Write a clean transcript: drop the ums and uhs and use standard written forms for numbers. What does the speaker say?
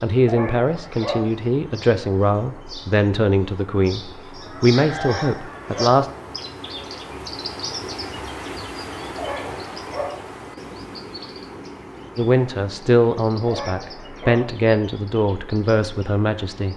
"And he is in Paris," continued he, addressing Raoul, then turning to the Queen. "We may still hope. At last..." De Winter, still on horseback, bent again to the door to converse with Her Majesty.